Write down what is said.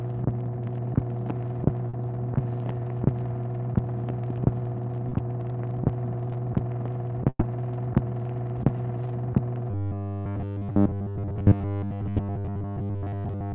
(no speech)